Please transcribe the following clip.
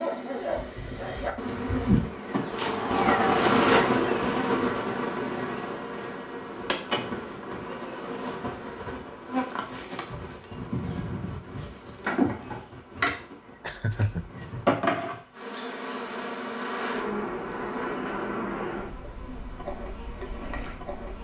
(no speech)